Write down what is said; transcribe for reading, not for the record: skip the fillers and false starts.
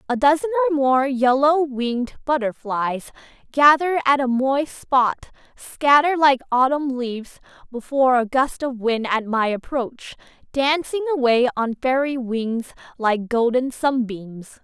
A dozen or more yellow-winged butterflies gather at a moist spot, scatter like autumn leaves before a gust of wind at my approach, dancing away on fairy wings like golden sunbeams.